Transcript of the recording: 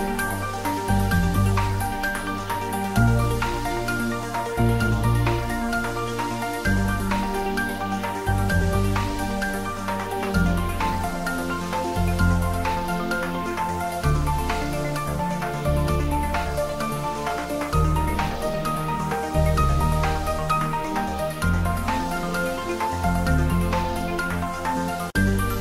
(no speech)